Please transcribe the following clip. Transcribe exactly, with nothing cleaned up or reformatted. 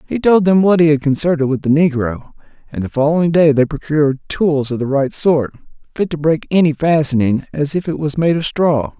He told them what he had concerted with the Negro, and the following day they procured tools of the right sort, fit to break any fastening as if it was made of straw.